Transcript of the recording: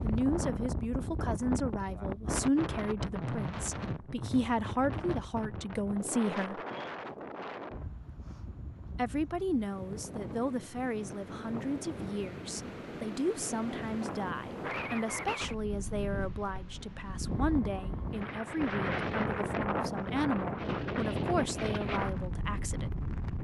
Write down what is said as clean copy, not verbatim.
The news of his beautiful cousin's arrival was soon carried to the prince, but he had hardly the heart to go and see her. Everybody knows that though the fairies live hundreds of years, they do sometimes die, and especially as they are obliged to pass one day in every week under the form of some animal, when of course they are liable to accident.